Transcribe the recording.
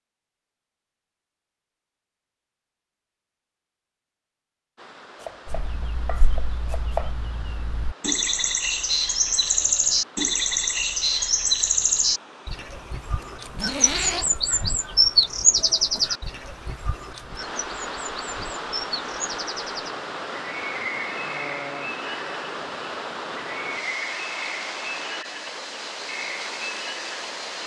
(no speech)